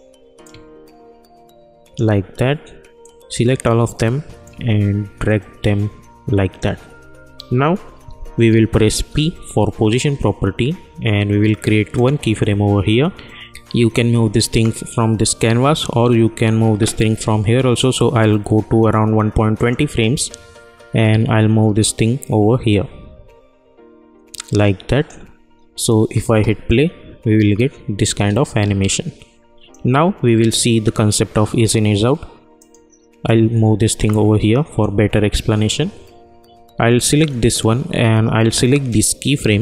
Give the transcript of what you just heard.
like that. Select all of them and drag them like that. Now we will press P for position property and we will create one keyframe over here. You can move this thing from this canvas or you can move this thing from here also. So I'll go to around 1.20 frames and I'll move this thing over here like that. So if I hit play, we will get this kind of animation. Now we will see the concept of ease in ease out. I'll move this thing over here for better explanation. I'll select this one and I'll select this keyframe